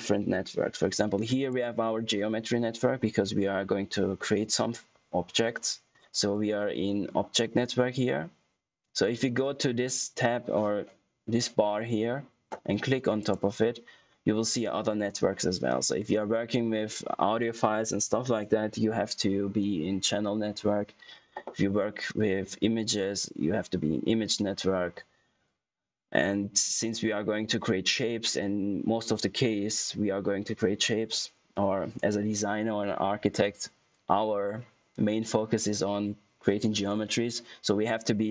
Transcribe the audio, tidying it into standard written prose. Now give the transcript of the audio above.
different networks. For example, here we have our geometry network because we are going to create some objects. So we are in object network here. So if you go to this tab or this bar here and click on top of it, you will see other networks as well. So if you are working with audio files and stuff like that, you have to be in channel network. If you work with images, you have to be in image network. And since we are going to create shapes, and most of the case we are going to create shapes, or as a designer or an architect, our main focus is on creating geometries. So we have to be